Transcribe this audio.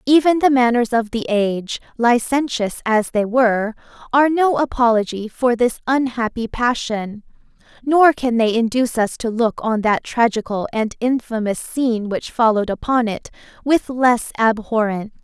Even the manners of the age, licentious as they were, are no apology for this unhappy passion, nor can they induce us to look on that tragical and infamous scene which followed upon it with less abhorrence.